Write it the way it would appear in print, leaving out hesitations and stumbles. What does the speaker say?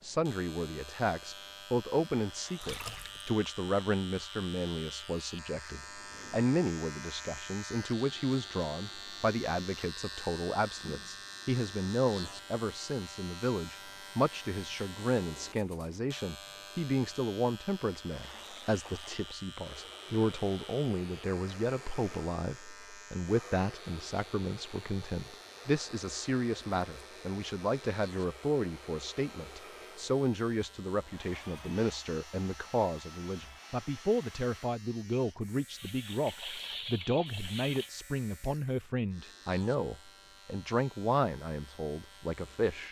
Sundry were the attacks, both open and secret, to which the Reverend Mr. Manlius was subjected, and many were the discussions into which he was drawn by the advocates of total abstinence. He has been known ever since in the village, much to his chagrin and scandalization, he being still a warm temperance man, as the tipsy parson. They were told only that there was yet a pope alive, and with that and the sacraments were content. This is a serious matter, and we should like to have your authority for a statement so injurious to the reputation of the minister and the cause of religion. But before the terrified little girl could reach the big rock, the dog had made its spring upon her friend. I know, and drank wine, I am told, like a fish.